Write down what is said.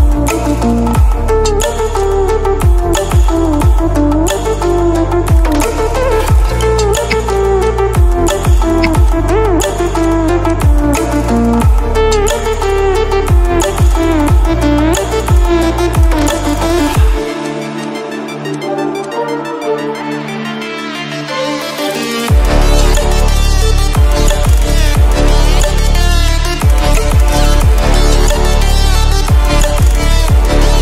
(no speech)